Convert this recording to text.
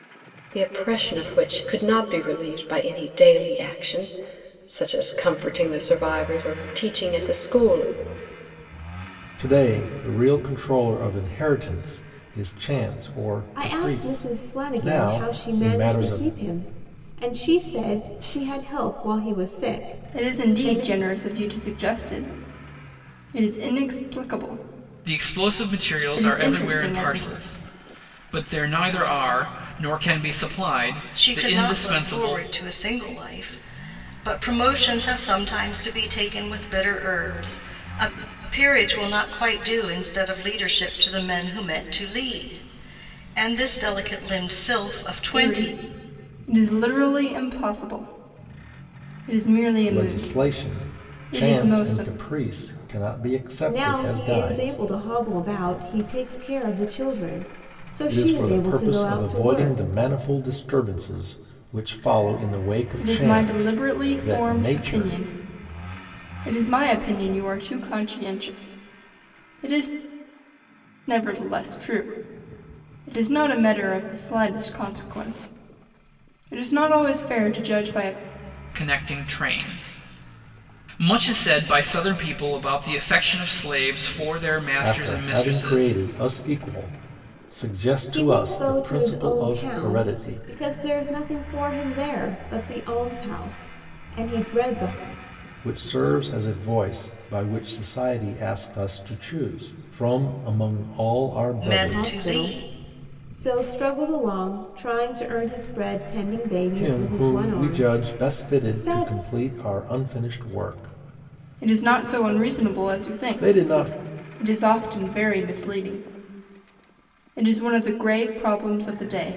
the oppression of which could not be relieved by any daily action, such as comforting the survivors or teaching at the school. Today, the real controller of inheritance is chance or caprice. I asked Mrs. Flanagan how she managed to keep him, and she said she had help while he was sick. It is indeed generous of you to suggest it. It is inexplicable. The explosive materials are everywhere in parcels, but there neither are, nor can be supplied, she the indispensable... She could not look forward to a single life, but promotions have sometimes to be taken with bitter herbs. A peerage will not quite do instead of leadership to the men who meant to lead. And this delicate-limbed sylph of 20... It is literally impossible. It is merely a legislation, chance, and caprice cannot be accepted as guides. Now he is able to hobble about, he takes care of the children, so she is able to go out to work. It is for the purpose of avoiding the manifold disturbances which follow in the wake of chance. It is my deliberately formed opinion. It is my opinion you are too conscientious. It is nevertheless true. It is not a matter of the slightest consequence. It is not always fair to judge by connecting trains. Much is said by Southern people about the affection of slaves for their masters and mistresses. After having created us equal, suggest to us the principle of heredity. Because there is nothing for him there but the almshouse, and he dreads it. Which serves as a voice by which society asks us to choose from among all our brothers. So struggles along, trying to earn his bread, tending babies with his one arm. We judge best fitted to complete our unfinished work. It is not so unreasonable as you think. They did not. It is often very misleading. It is one of the grave problems of the day.